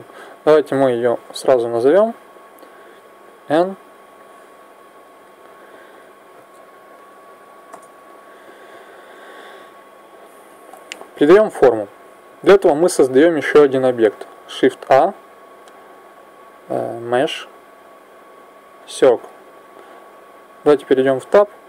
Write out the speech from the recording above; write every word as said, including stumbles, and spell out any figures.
Давайте мы ее сразу назовем N. Придаем форму. Для этого мы создаем еще один объект. Shift-A, Mesh, Circle. Давайте перейдем в Tab